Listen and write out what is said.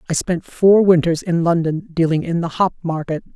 I spent 4 winters in London dealing in the hop market.